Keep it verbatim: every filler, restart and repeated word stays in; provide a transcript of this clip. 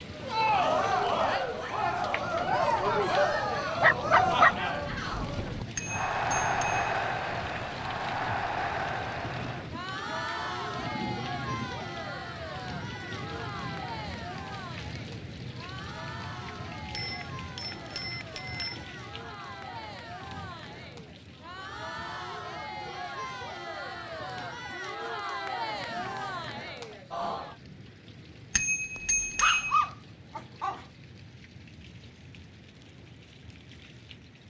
(no speech)